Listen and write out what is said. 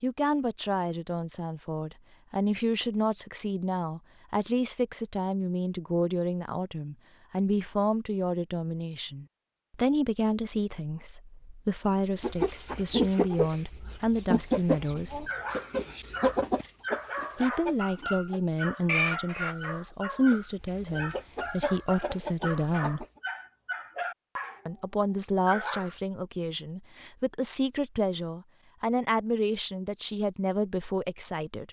You can but try, returned Sandford, and if you should not succeed now, at least fix the time you mean to go during the autumn, and be firm to your determination. Then he began to see things, the fire of sticks, the stream beyond, and the dusky meadows. People like clergymen and large employers often used to tell him that he ought to settle down. Upon this last trifling occasion, with a secret pleasure and an admiration that she had never before excited.